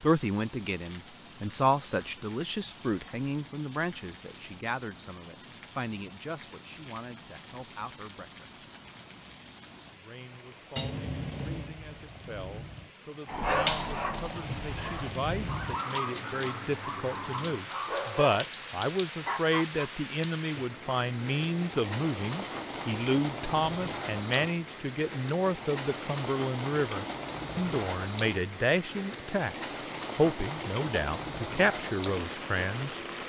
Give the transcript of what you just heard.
Dorothy went to get him, and saw such delicious fruit hanging from the branches that she gathered some of it, finding it just what she wanted to help out her breakfast. Rain was falling and freezing as it fell, so that the ground was covered with a sheet of ice that made it very difficult to move. But I was afraid that the enemy would find means of moving, elude Thomas, and manage to get north of the Cumberland River. Dorn made a dashing attack, hoping, no doubt, to capture Rosecrans